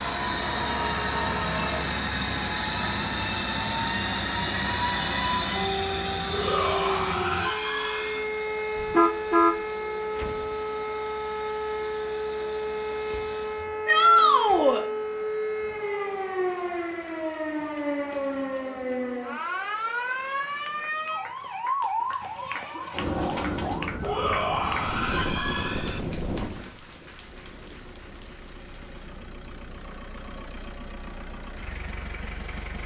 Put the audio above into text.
(no speech)